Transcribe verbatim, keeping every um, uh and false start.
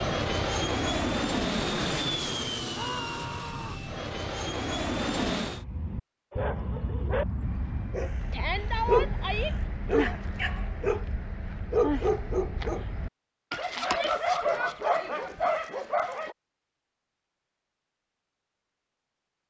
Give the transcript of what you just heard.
ten dollars? Are you?